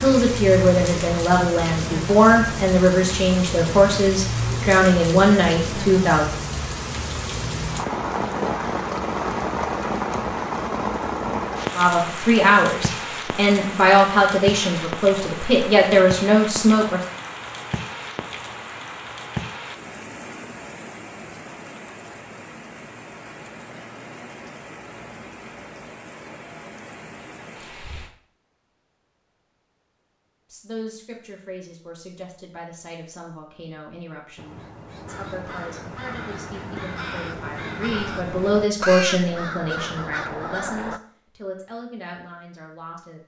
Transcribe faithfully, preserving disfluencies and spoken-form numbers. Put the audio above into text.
This was a period where there had been level lands before, and the rivers changed their courses, drowning in one night two thousand. Lava for three hours, and by all calculations were close to the pit, yet there was no smoke or Those scripture phrases were suggested by the sight of some volcano in eruption. Its upper part is comparatively steep even at thirty-five degrees, but below this portion the inclination gradually lessens, till its elegant outlines are lost in the